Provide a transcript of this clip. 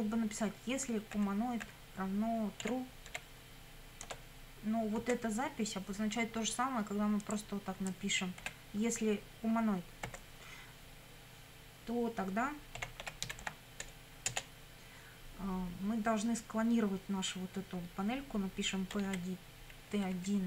бы написать, если гуманоид равно true. Но вот эта запись обозначает то же самое, когда мы просто вот так напишем. Если гуманоид, то тогда мы должны склонировать нашу вот эту панельку, напишем P1, T1